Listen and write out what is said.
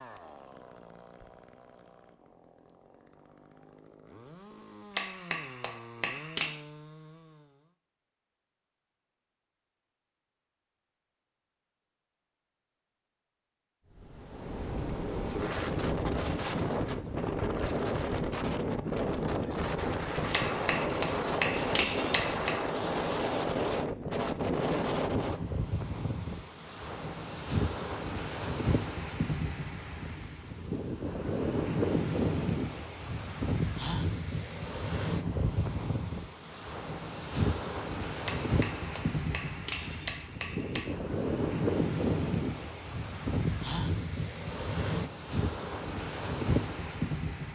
(no speech)